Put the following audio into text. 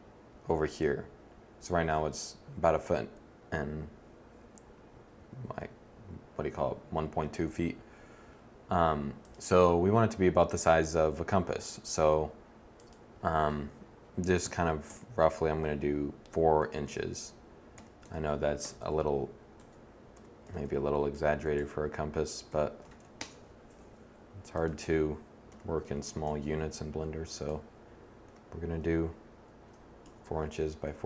over here. So right now it's about 1 foot and like, what do you call it, 1.2 feet. So we want it to be about the size of a compass. So just kind of roughly I'm going to do 4 inches. I know that's a little, maybe a little exaggerated for a compass, but it's hard to work in small units in Blender, so we're going to do 4 inches by 4